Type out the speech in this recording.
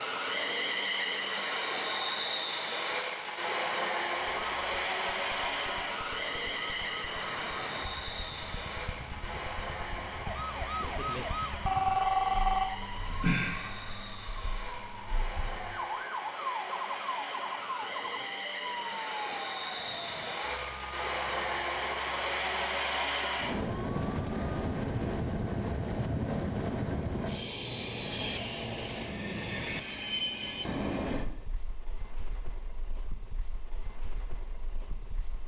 Let's take a look.